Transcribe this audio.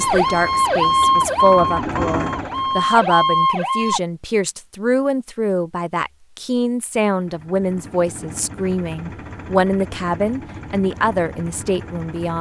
The dark space was full of uproar, the hubbub and confusion pierced through and through by that keen sound of women's voices screaming, one in the cabin and the other in the stateroom beyond.